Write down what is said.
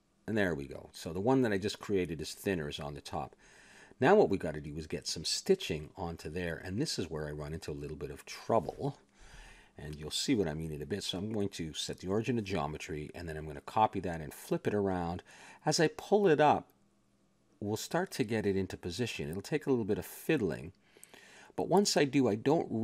And there we go. So the one that I just created is thinner, is on the top. Now what we've got to do is get some stitching onto there, and this is where I run into a little bit of trouble. And you'll see what I mean in a bit. So I'm going to set the origin of geometry, and then I'm going to copy that and flip it around. As I pull it up, we'll start to get it into position. It'll take a little bit of fiddling. But once I do, I don't